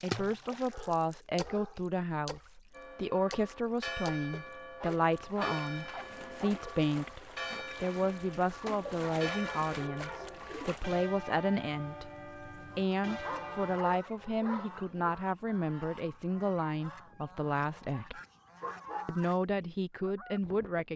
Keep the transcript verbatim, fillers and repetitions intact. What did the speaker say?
A burst of applause echoed through the house. The orchestra was playing. The lights were on. Seats banked. There was the bustle of the rising audience. The play was at an end. And, for the life of him, he could not have remembered a single line of the last act. He did know that he could and would recognize